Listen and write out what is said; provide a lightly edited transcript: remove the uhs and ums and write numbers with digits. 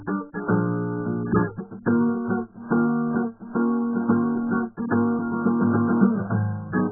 (no speech)